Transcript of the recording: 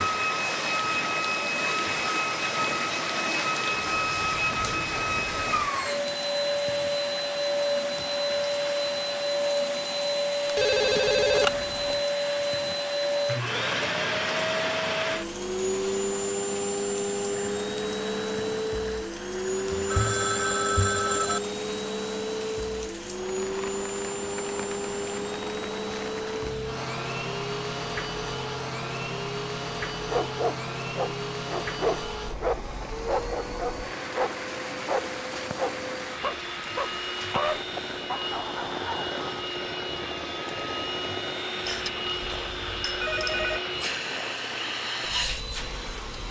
(no speech)